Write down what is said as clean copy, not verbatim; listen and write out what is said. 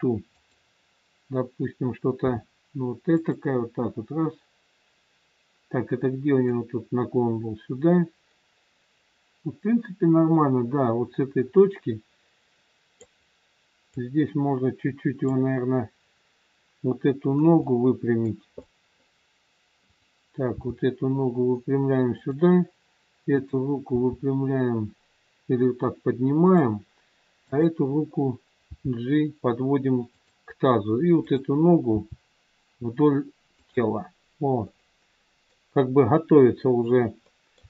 ту. Допустим, что-то, ну вот это, вот так вот раз. Так, это где у него тут наклон был? Сюда. В принципе, нормально, да, вот с этой точки. Здесь можно чуть-чуть его, наверное, вот эту ногу выпрямить. Так, вот эту ногу выпрямляем сюда. Эту руку выпрямляем или вот так поднимаем. А эту руку G подводим к тазу. И вот эту ногу вдоль тела. О, как бы готовится уже